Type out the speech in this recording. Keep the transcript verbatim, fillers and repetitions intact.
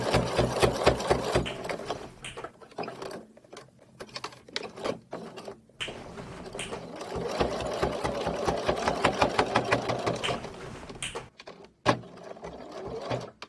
(no speech)